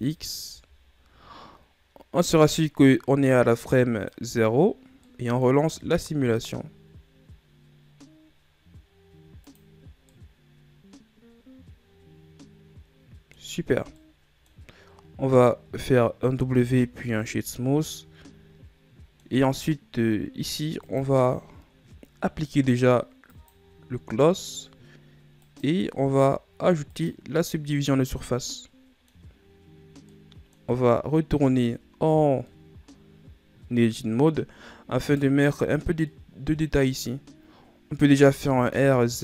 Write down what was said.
X. On se rassure qu'on est à la frame 0 et on relance la simulation. Super. On va faire un W puis un Sheet Smooth. Et ensuite, ici, on va appliquer déjà le close. Et on va ajouter la subdivision de surface. On va retourner en Edit Mode afin de mettre un peu de détails ici. On peut déjà faire un R0.